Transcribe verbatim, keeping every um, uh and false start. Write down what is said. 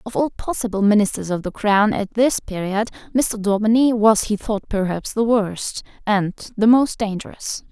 Of all possible ministers of the crown at this period, Mister Daubeny was, he thought, perhaps the worst and the most dangerous.